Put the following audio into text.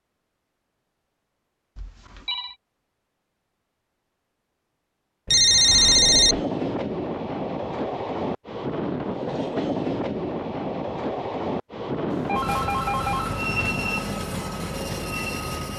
(no speech)